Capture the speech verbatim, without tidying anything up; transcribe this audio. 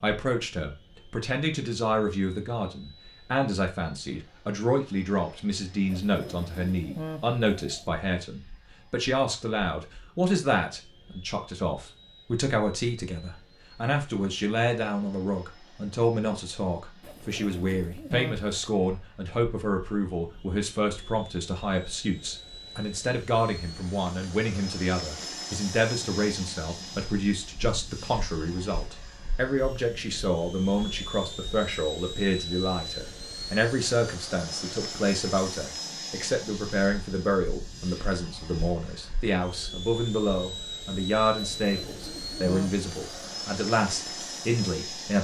I approached her, pretending to desire a view of the garden, and, as I fancied, adroitly dropped Missus Dean's note onto her knee, mm. unnoticed by Hareton. But she asked aloud, "What is that?" and chucked it off. We took our tea together, and afterwards she lay down on the rug and told me not to talk, for she was weary. Fame at her scorn and hope of her approval were his first prompters to higher pursuits, and instead of guarding him from one and winning him to the other, his endeavours to raise himself had produced just the contrary result. Every object she saw the moment she crossed the threshold appeared to delight her, and every circumstance that took place about her, except the preparing for the burial and the presence of the mourners. The house, above and below, and the yard and stables, they were invisible, and at last, Hindley, in a